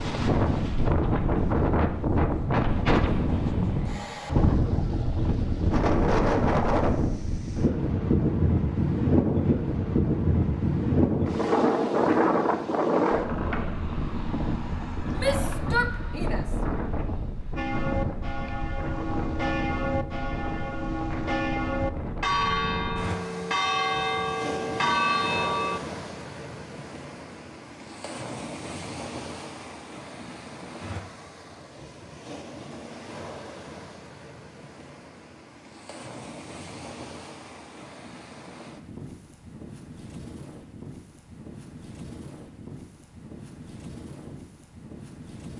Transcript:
(no speech)